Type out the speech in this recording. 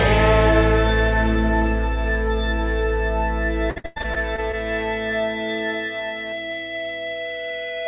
(no speech)